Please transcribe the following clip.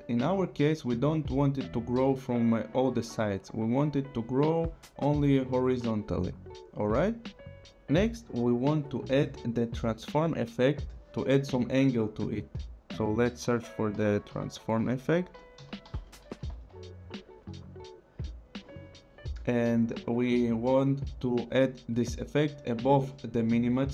in our case we don't want it to grow from all the sides, we want it to grow only horizontally. Alright, next we want to add the transform effect to add some angle to it. So let's search for the transform effect, and we want to add this effect above the minimage